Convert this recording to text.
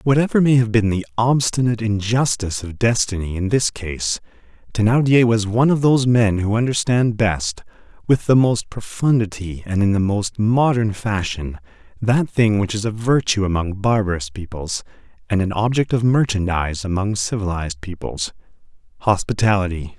Whatever may have been the obstinate injustice of destiny in this case, Thénardier was one of those men who understand best, with the most profundity and in the most modern fashion, that thing which is a virtue among barbarous peoples, and an object of merchandise among civilized peoples: hospitality.